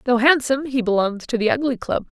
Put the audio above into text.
Though handsome, he belonged to the ugly club.